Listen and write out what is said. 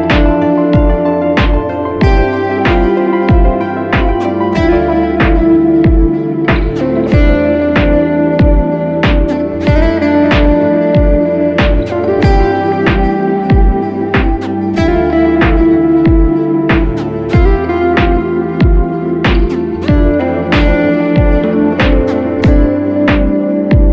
(no speech)